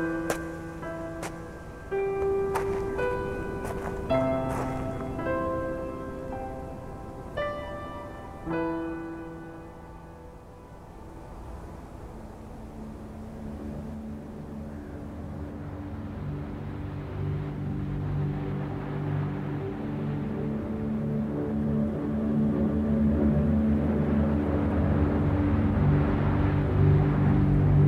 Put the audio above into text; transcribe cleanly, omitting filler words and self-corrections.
(no speech)